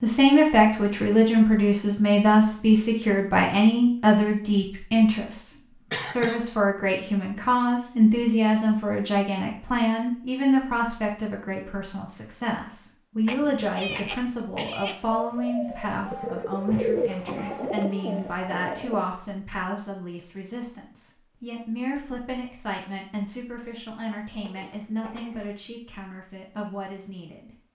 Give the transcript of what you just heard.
The same effect which religion produces may thus be secured by any other deep interest. Service for a great human cause, enthusiasm for a gigantic plan, even the prospect of a great personal success. We eulogize the principle of following the paths of own true interest and mean by that too often paths of least resistance. Yet mere flippant excitement and superficial entertainment is nothing but a cheap counterfeit of what is needed.